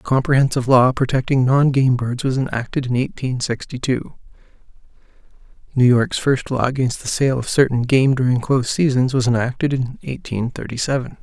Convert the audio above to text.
Comprehensive law protecting non-game birds was enacted in 1862. New York's first law against the sale of certain game during closed seasons was enacted in 1837.